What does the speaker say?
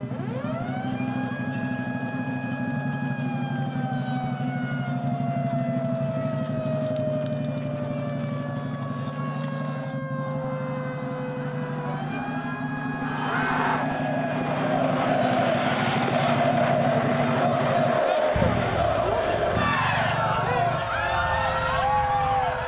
(no speech)